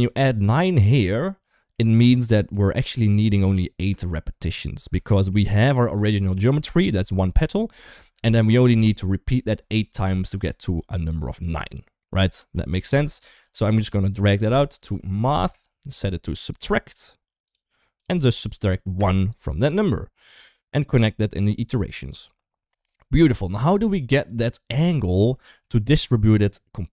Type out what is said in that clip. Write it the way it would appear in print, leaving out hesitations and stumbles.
You add 9 here, it means that we're actually needing only 8 repetitions because we have our original geometry, that's 1 petal, and then we only need to repeat that 8 times to get to a number of 9, right? That makes sense. So I'm just going to drag that out to math, set it to subtract, and just subtract 1 from that number and connect that in the iterations. Beautiful. Now, how do we get that angle to distribute it